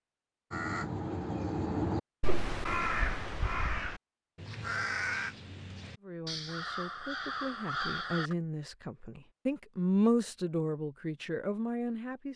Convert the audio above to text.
Everyone was so perfectly happy as in this company. Think most adorable creature of my unhappy